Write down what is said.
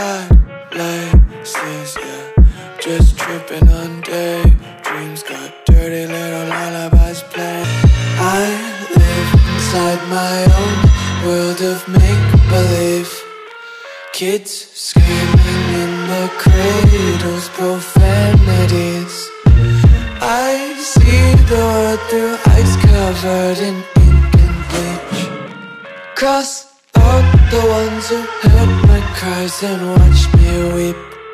Laces, yeah, just tripping on daydreams. Got dirty little lullabies playing. I live inside my own world of make-believe. Kids screaming in the cradles, profanities. I see the world through ice covered in ink and bleach. Cross out the ones who heard my cries and watched me weep.